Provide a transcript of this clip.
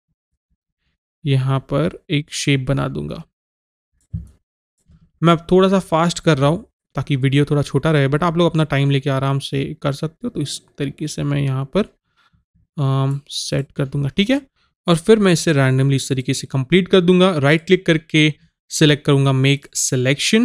यहाँ पर एक शेप बना दूंगा। मैं अब थोड़ा सा फास्ट कर रहा हूँ ताकि वीडियो थोड़ा छोटा रहे, बट आप लोग अपना टाइम लेके आराम से कर सकते हो। तो इस तरीके से मैं यहाँ पर सेट कर दूंगा, ठीक है। और फिर मैं इसे रैंडमली इस तरीके से कंप्लीट कर दूंगा। राइट क्लिक करके सिलेक्ट करूंगा मेक सिलेक्शन